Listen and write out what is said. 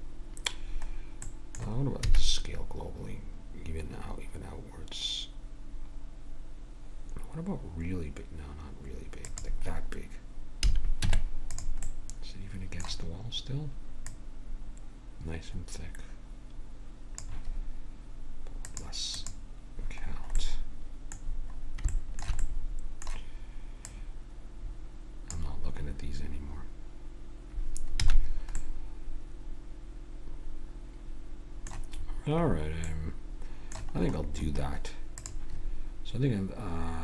What about scale globally? Even outwards. What about really big? No, not really big. Like that big. Is it even against the wall still? Nice and thick. Less count. I'm not looking at these anymore. All right, I think I'll do that. So I think